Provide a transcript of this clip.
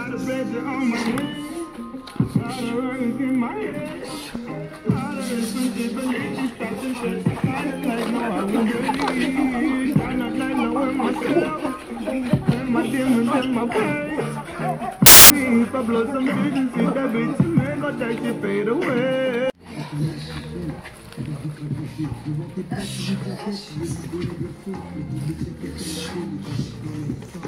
(no speech)